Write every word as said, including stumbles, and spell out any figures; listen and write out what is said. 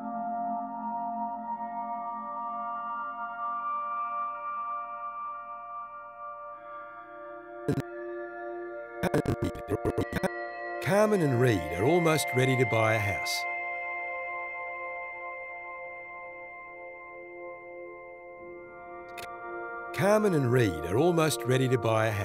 Carmen and Reed are almost ready to buy a house. Carmen and Reed are almost ready to buy a house.